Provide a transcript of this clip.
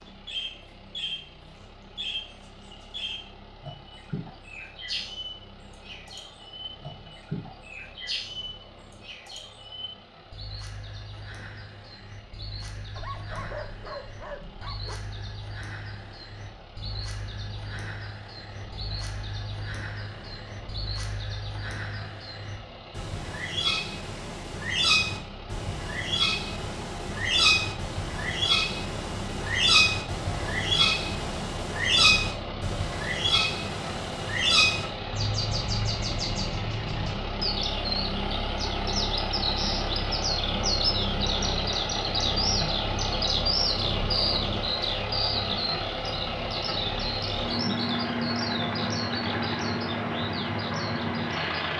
(no speech)